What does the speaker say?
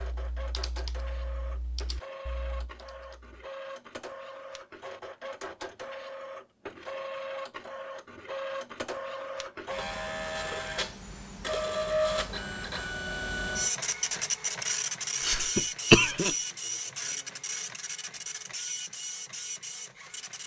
(no speech)